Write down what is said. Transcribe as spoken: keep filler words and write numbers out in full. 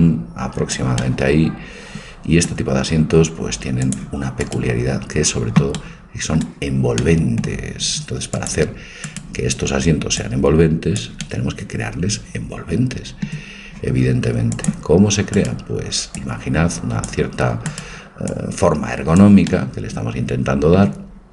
aproximadamente ahí. Y este tipo de asientos pues tienen una peculiaridad, que es sobre todo que son envolventes. Entonces, para hacer que estos asientos sean envolventes, tenemos que crearles envolventes, evidentemente. ¿Cómo se crea? Pues imaginad una cierta eh, forma ergonómica que le estamos intentando dar,